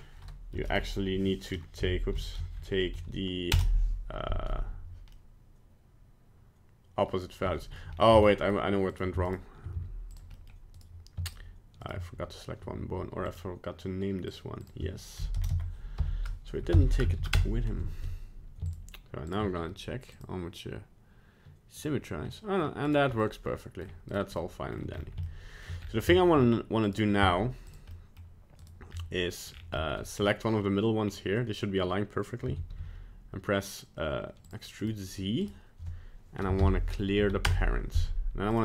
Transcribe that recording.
you actually need to take the opposite values. Oh wait, I know what went wrong. I forgot to select one bone, or I forgot to name this one. Yes. So it didn't take it with him. So now I'm gonna check how much symmetrize. Oh no, and that works perfectly. That's all fine and dandy. So the thing I want to do now is select one of the middle ones here. They should be aligned perfectly, and press extrude Z. And I want to clear the parent. Then I want